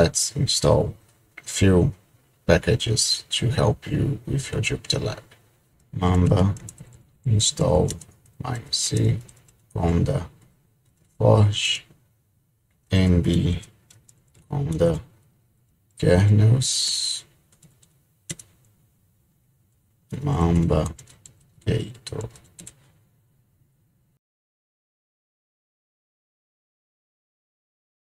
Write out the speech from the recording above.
Let's install a few packages to help you with your Jupyter Lab. Mamba, install -c, Conda, Forge, NB, Conda, kernels, Mamba, Gator.